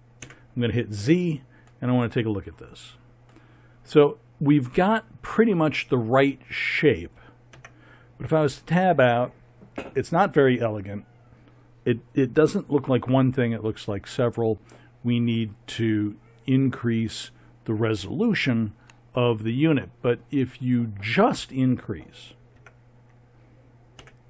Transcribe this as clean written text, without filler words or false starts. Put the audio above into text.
I'm going to hit Z, and I want to take a look at this. So we've got pretty much the right shape. But if I was to tab out, it's not very elegant. It doesn't look like one thing, it looks like several. We need to increase the resolution of the unit. But if you just increase